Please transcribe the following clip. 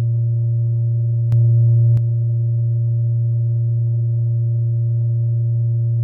(no speech)